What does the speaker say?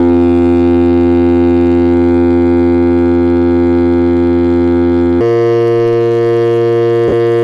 (no speech)